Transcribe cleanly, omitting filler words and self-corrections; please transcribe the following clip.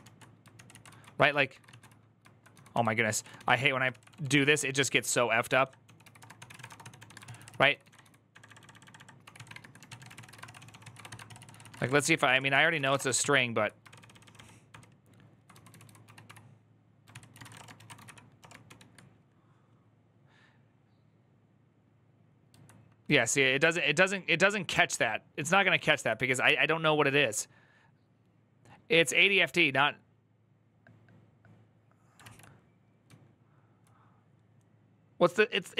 Right, like, oh my goodness. I hate when I do this. It just gets so effed up. Right? Like, let's see if I mean, I already know it's a string, but... Yeah, see, it doesn't catch that. It's not going to catch that because I don't know what it is. It's ADFT, not... What's the... It's